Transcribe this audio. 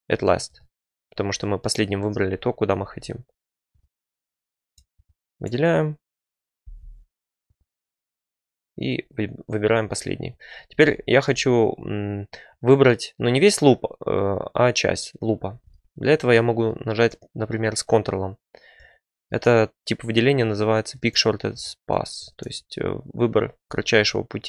at last. Потому что мы последним выбрали то, куда мы хотим. Выделяем. И выбираем последний. Теперь я хочу выбрать, ну, не весь луп, а часть лупа. Для этого я могу нажать, например, с Ctrl. Это тип выделения называется Pick Shortest Path, то есть выбор кратчайшего пути.